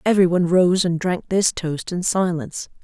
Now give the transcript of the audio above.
Everyone rose and drank this toast in silence.